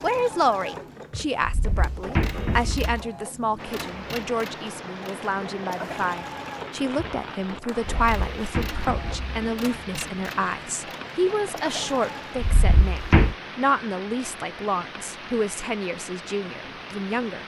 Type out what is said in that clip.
Where is Laurie? She asked abruptly, as she entered the small kitchen where George Eastman was lounging by the fire. She looked at him through the twilight with reproach and aloofness in her eyes. He was a short, thick-set man, not in the least like Lawrence, who was 10 years his junior, even younger.